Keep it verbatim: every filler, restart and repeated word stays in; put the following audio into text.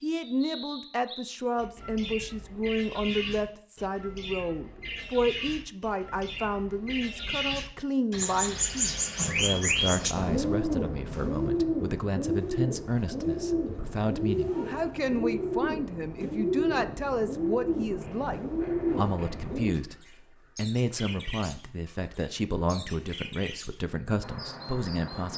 He had nibbled at the shrubs and bushes growing on the left side of the road, for at each bite I found the leaves cut off clean by his teeth. Layla's dark eyes rested on me for a moment, with a glance of intense earnestness and profound meaning. How can we find him if you do not tell us what he is like? Mama looked confused, and made some reply to the effect that she belonged to a different race with different customs, posing an impossible